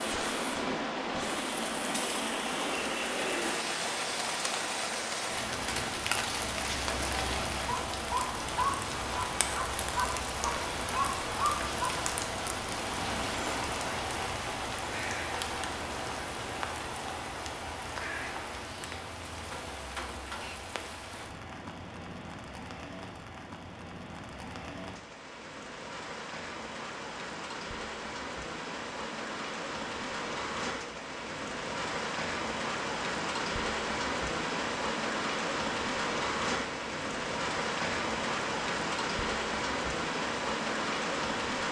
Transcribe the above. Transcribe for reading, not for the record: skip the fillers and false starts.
(no speech)